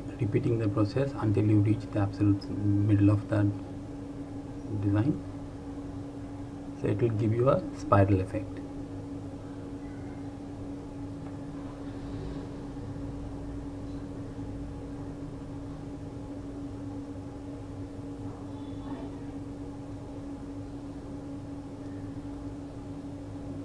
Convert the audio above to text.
repeating the process until you reach the absolute middle of the design. So it will give you a spiral effect.